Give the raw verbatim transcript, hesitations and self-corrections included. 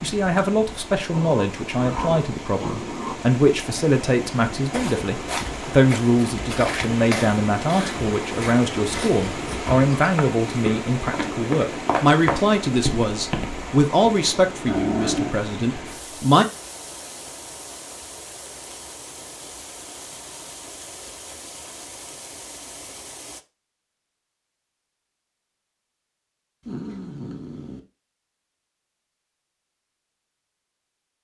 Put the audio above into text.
You see, I have a lot of special knowledge which I apply to the problem, and which facilitates matters wonderfully. Those rules of deduction laid down in that article which aroused your scorn are invaluable to me in practical work. My reply to this was, with all respect for you, Mister President, my...